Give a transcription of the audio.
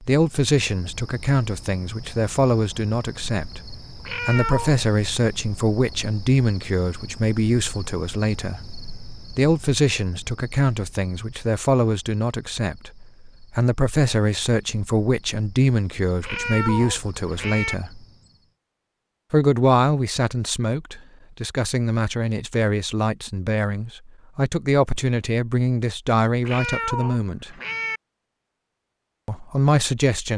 The old physicians took account of things which their followers do not accept, and the professor is searching for witch and demon cures which may be useful to us later. The old physicians took account of things which their followers do not accept, and the professor is searching for witch and demon cures which may be useful to us later. For a good while we sat and smoked, discussing the matter in its various lights and bearings. I took the opportunity of bringing this diary right up to the moment. On my suggestion,